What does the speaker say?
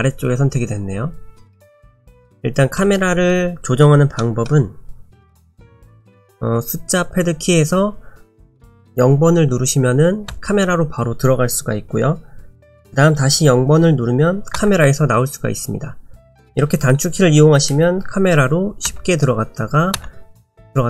아래쪽에 선택이 됐네요. 일단 카메라를 조정하는 방법은 숫자 패드 키에서 0번을 누르시면은 카메라로 바로 들어갈 수가 있고요. 그 다음 다시 0번을 누르면 카메라에서 나올 수가 있습니다. 이렇게 단축키를 이용하시면 카메라로 쉽게 들어갔다가